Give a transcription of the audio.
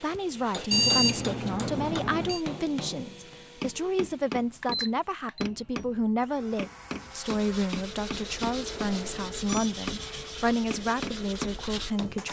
Fanny's writings, if I mistake not, are merely idle inventions, the stories of events that never happened to people who never lived. Story room of Dr. Charles Burney's house in London, writing as rapidly as her quill pen could